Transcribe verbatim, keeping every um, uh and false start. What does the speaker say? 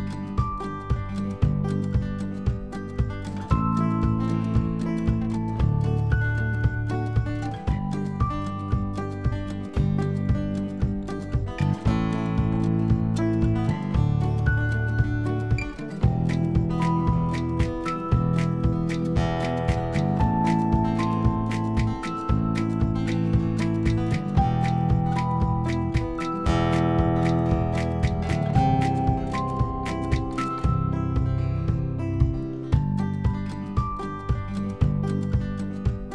(no speech)